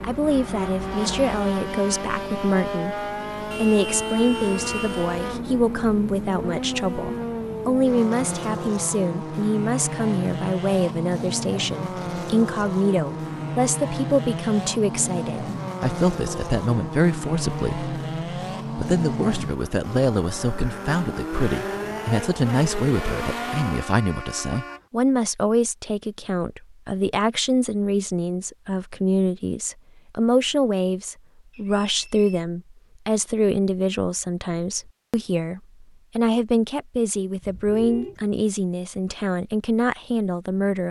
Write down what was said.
I believe that if Mr. Elliot goes back with Martin, and they explain things to the boy, he will come without much trouble. Only we must have him soon, and he must come here by way of another station, incognito, lest the people become too excited. I felt this at that moment very forcibly. But then the worst of it was that Layla was so confoundedly pretty, and had such a nice way with her that I knew if I knew what to say. One must always take account of the actions and reasonings of communities. Emotional waves rush through them, as through individuals sometimes. Here, and I have been kept busy with a brewing uneasiness in town and cannot handle the murder